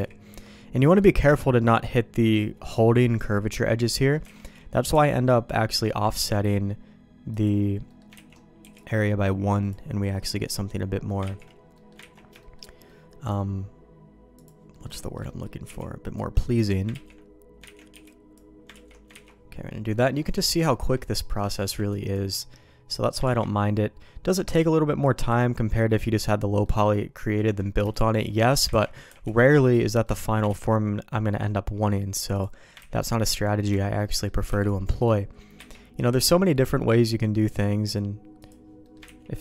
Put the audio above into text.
And you want to be careful to not hit the holding curvature edges here. That's why I end up actually offsetting the area by 1, and we actually get something a bit more, what's the word I'm looking for? A bit more pleasing. Okay, we're gonna do that, and you can just see how quick this process really is. So that's why I don't mind it. Does it take a little bit more time compared to if you just had the low poly created then built on it? Yes, but rarely is that the final form I'm going to end up wanting. So that's not a strategy I actually prefer to employ. You know, there's so many different ways you can do things, and